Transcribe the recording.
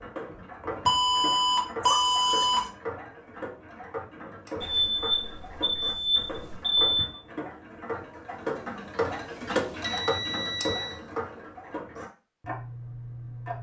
(no speech)